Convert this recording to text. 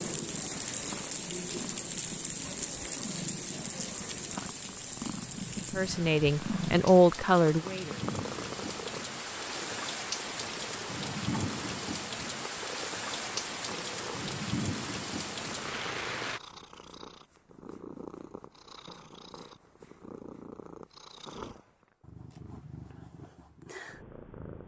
Impersonating an old colored waiter.